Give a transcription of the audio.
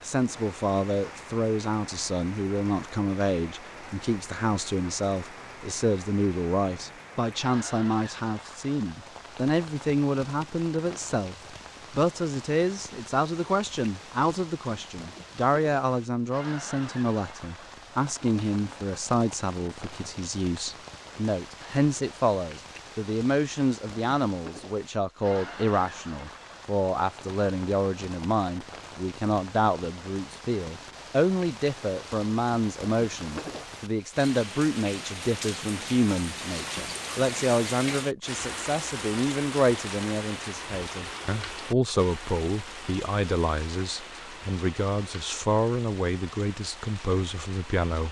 A sensible father throws out a son who will not come of age and keeps the house to himself. It serves the noodle right. By chance I might have seen him. Then everything would have happened of itself. But as it is, it's out of the question. Out of the question. Darya Alexandrovna sent him a letter, asking him for a side saddle for Kitty's use. Note, hence it follows that the emotions of the animals, which are called irrational, for after learning the origin of mind, we cannot doubt that brutes feel, only differ from man's emotions, to the extent that brute nature differs from human nature. Alexei Alexandrovich's success had been even greater than he had anticipated. Also a Pole, he idolizes and regards as far and away the greatest composer for the piano.